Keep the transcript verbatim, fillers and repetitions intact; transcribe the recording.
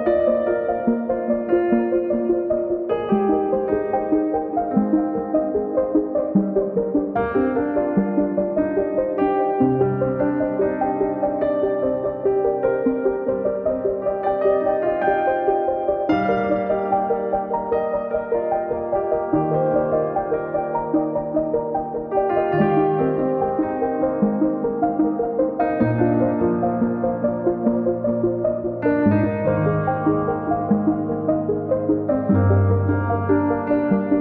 (no speech)